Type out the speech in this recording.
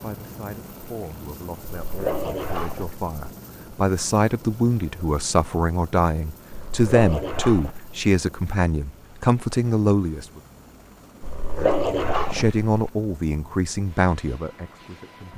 By the side of the poor who have lost their all by courage or fire, by the side of the wounded who are suffering or dying, to them, too, she is a companion, comforting the lowliest, shedding on all the increasing bounty of her exquisite compassion.